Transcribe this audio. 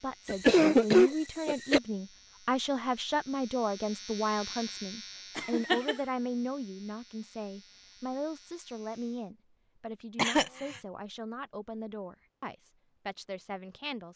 But, said she, when you return at evening, I shall have shut my door against the wild huntsmen, and in order that I may know you, knock and say, my little sister, let me in. But if you do not say so, I shall not open the door. Guys, fetch their 7 candles,